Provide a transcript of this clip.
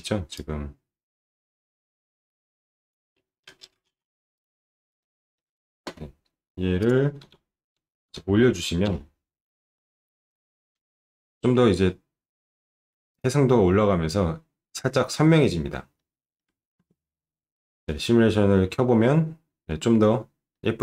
보이시죠? 지금 네, 얘를 올려주시면 좀 더 이제 해상도가 올라가면서 살짝 선명해집니다. 네, 시뮬레이션을 켜보면 좀 더